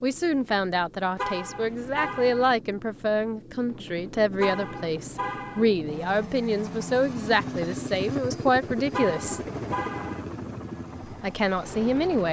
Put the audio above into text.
We soon found out that our tastes were exactly alike in preferring the country to every other place. Really, our opinions were so exactly the same, it was quite ridiculous. I cannot see him anywhere.